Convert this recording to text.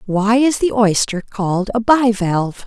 Why is the oyster called a bivalve?